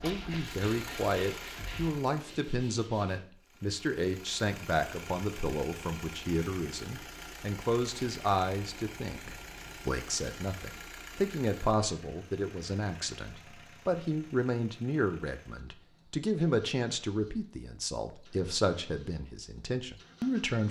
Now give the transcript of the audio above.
Oh, be very quiet. Your life depends upon it. Mr. H. sank back upon the pillow from which he had arisen, and closed his eyes to think. Blake said nothing, thinking it possible that it was an accident, but he remained near Redmond to give him a chance to repeat the insult, if such had been his intention. He returned